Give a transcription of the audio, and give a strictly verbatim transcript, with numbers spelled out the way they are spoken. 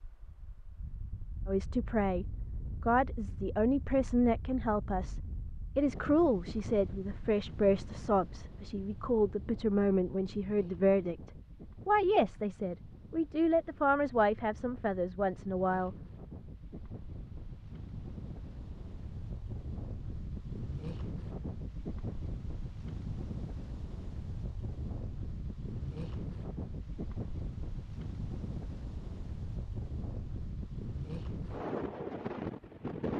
is to pray. God is the only person that can help us. It is cruel, she said with a fresh burst of sobs as she recalled the bitter moment when she heard the verdict. Why, yes, they said. We do let the farmer's wife have some feathers once in a while.